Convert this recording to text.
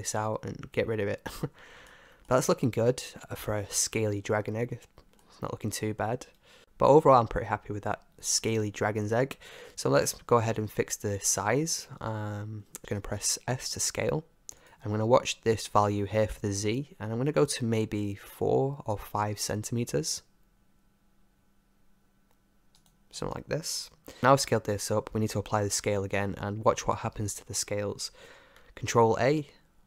this out and get rid of it. That's looking good for a scaly dragon egg. It's not looking too bad. But overall, I'm pretty happy with that scaly dragon's egg. So let's go ahead and fix the size. I'm going to press S to scale. I'm going to watch this value here for the Z, and I'm going to go to maybe 4 or 5 centimeters. Something like this. Now I've scaled this up, we need to apply the scale again and watch what happens to the scales. Control A,